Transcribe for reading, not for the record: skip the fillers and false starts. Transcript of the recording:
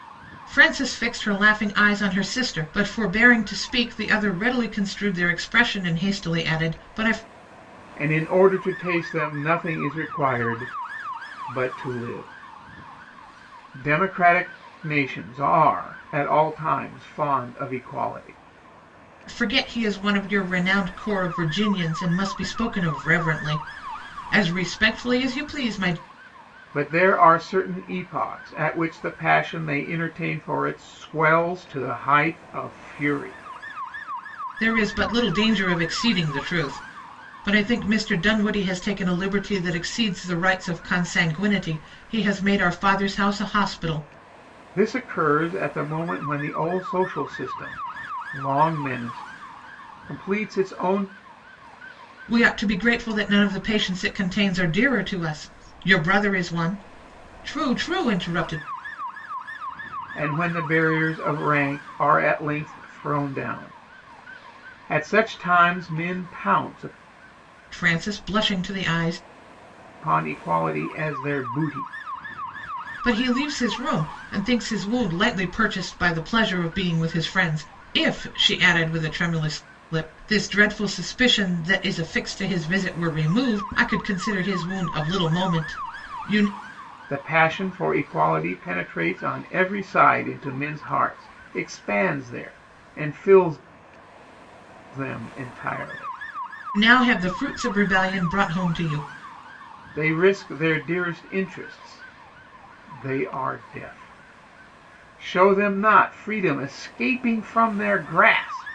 Frances fixed her laughing eyes on her sister, but forbearing to speak, the other readily construed their expression and hastily added, "And in order to taste them, nothing is required but to live." Democratic nations are, at all times, fond of equality. "Forget he is one of your renowned corps of Virginians, and must be spoken of reverently." "As respectfully as you please, my..." But there are certain epochs at which the passion they entertain for it swells to the height of fury. There is but little danger of exceeding the truth. But I think Mr. Dunwoodie has taken a liberty that exceeds the rights of consanguinity. He has made our father's house a hospital. This occurs at the moment when the old social system, long menaced, completes its own... We ought to be grateful that none of the patients it contains are dearer to us. Your brother is one. True, interrupted. And when the barriers of rank are at length thrown down. At such times men pounce, Frances, blushing to the eyes, upon equality as their booty. But he leaves his room, and thinks his wound lightly purchased by the pleasure of being with his friends. If, she added with a tremulous lip, this dreadful suspicion that is affixed to his visit were removed, I could consider his wound of little moment. The passion for equality penetrates on every side into men's hearts, expands there, and fills them entirely. Now have the fruits of rebellion brought home to you. They risk their dearest interests. They are deaf. Show them not freedom escaping from their grasp.